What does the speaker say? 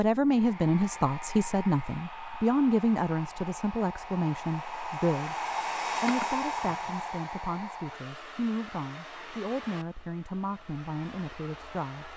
Whatever may have been in his thoughts, he said nothing, beyond giving utterance to the simple exclamation, "Good." And with satisfaction stamped upon his features, he moved on, the old mare appearing to mock him by an imitative stride.